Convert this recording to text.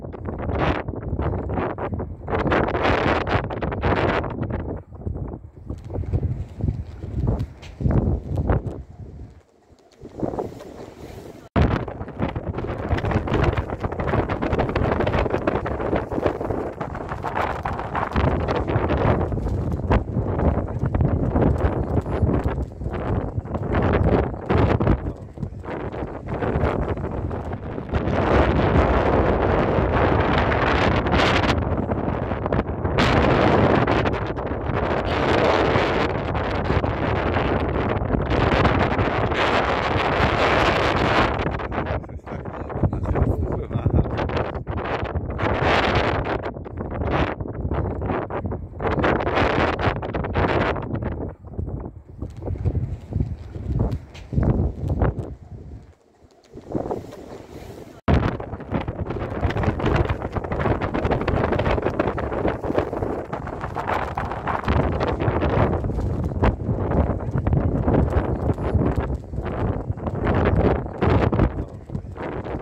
(no speech)